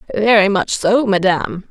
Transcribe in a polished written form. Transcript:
Very much so, madame.